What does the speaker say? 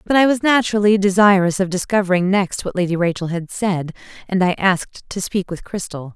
but I was naturally desirous of discovering next what Lady Rachel had said, and I asked to speak with Crystal.